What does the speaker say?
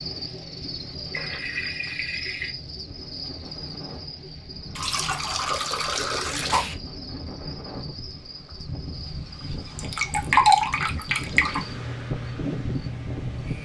(no speech)